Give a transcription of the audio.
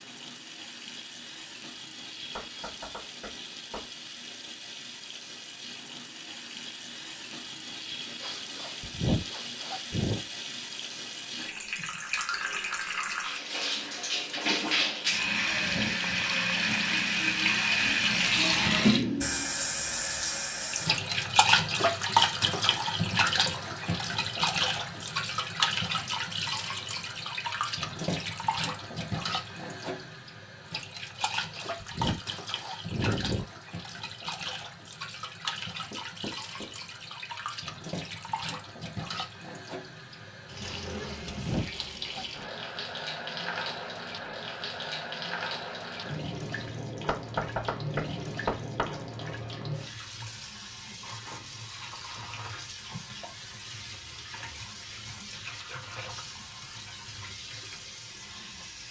(no speech)